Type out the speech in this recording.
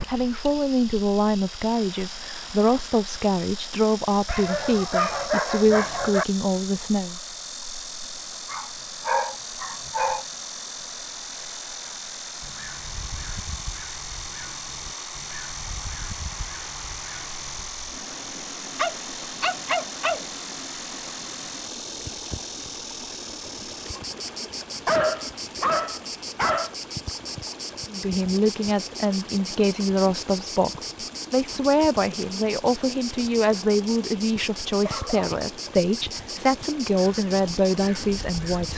Having fallen into the line of carriages, the Rostóvs' carriage drove up to the theater, its wheels squeaking over the snow. To him, looking at and indicating the Rostóvs' box. "They swear by him, they offer him to you as they would a dish of choice pearl. Stage, set some girls in red bodices and white